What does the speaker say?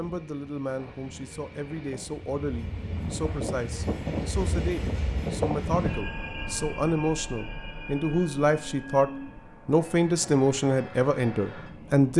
remembered the little man whom she saw every day, so orderly, so precise, so sedate, so methodical, so unemotional, into whose life she thought no faintest emotion had ever entered. And